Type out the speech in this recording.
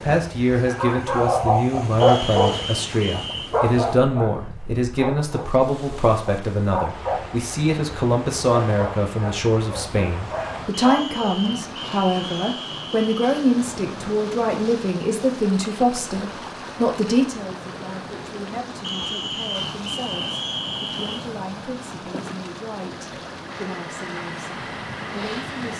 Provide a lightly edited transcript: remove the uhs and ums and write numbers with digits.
The past year has given to us the new minor planet, Astrea. It has done more. It has given us the probable prospect of another. We see it as Columbus saw America from the shores of Spain. The time comes, however, when the growing instinct toward right living is the thing to foster, not the details of life which will inevitably take care of themselves, if the underlying principle is made right in ourselves. Away from this